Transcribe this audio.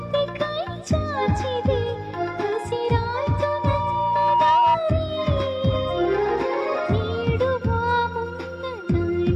(no speech)